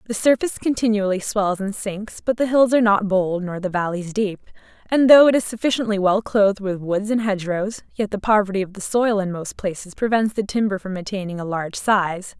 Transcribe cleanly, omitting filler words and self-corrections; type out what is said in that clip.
The surface continually swells and sinks, but the hills are not bold nor the valleys deep, and though it is sufficiently well clothed with woods and hedgerows, yet the poverty of the soil in most places prevents the timber from attaining a large size.